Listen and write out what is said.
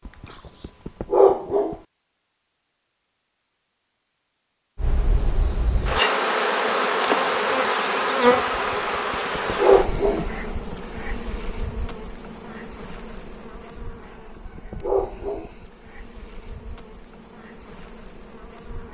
(no speech)